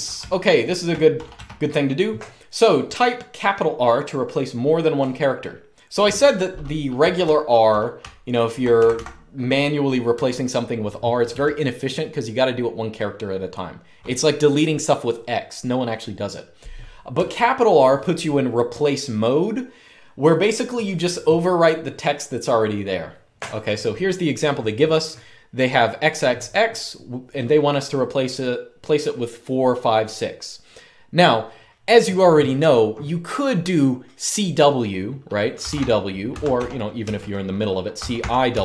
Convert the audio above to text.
Okay, this is a good thing to do. So type capital R to replace more than one character. So I said that the regular R, you know, if you're manually replacing something with R, it's very inefficient because you got to do it one character at a time. It's like deleting stuff with X. No one actually does it. But capital R puts you in replace mode, where basically you just overwrite the text that's already there. Okay, so here's the example they give us. They have XXX, and they want us to place it with 4, 5, 6. Now, as you already know, you could do CW, right? CW, or, you know, even if you're in the middle of it, CIW.